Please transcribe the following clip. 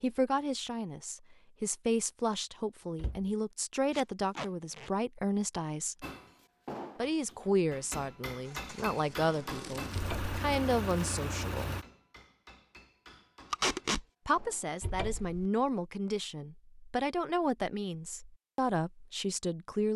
He forgot his shyness. His face flushed hopefully, and he looked straight at the doctor with his bright, earnest eyes. But he's queer, certainly. Not like other people. Kind of unsociable. Papa says that is my normal condition, but I don't know what that means. Got up, she stood clearly